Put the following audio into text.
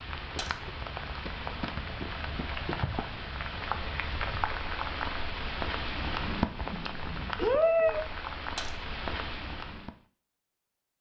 (no speech)